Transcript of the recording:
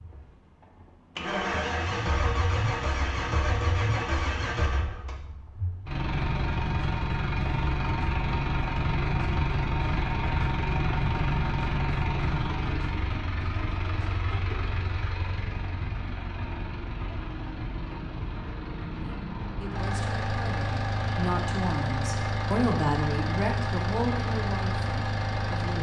Not to arms. Oil battery wrecked the whole